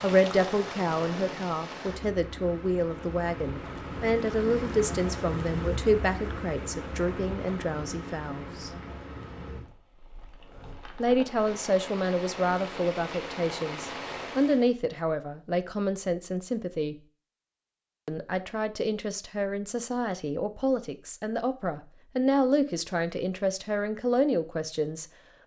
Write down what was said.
A red dappled cow and her calf were tethered to a wheel of the waggon, and at a little distance from them were 2 battered crates of drooping and drowsy fowls. Lady Tallant's social manner was rather full of affectations. Underneath it, however, lay common sense and sympathy. I tried to interest her in society or politics and the opera, and now Luke is trying to interest her in colonial questions.